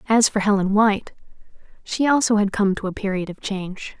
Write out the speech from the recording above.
As for Helen White, she also had come to a period of change.